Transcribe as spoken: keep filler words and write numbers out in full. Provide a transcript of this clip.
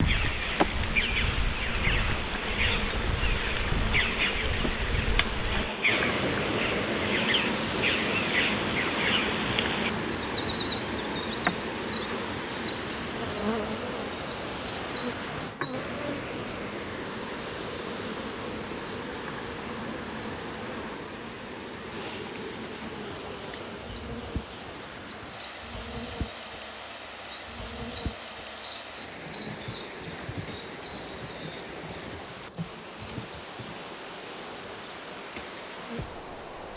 (no speech)